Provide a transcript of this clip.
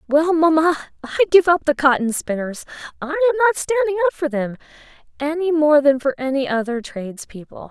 Well, Mama, I give up the cotton spinners. I am not standing up for them any more than for any other tradespeople.